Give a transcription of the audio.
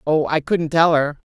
Oh, I couldn't tell her.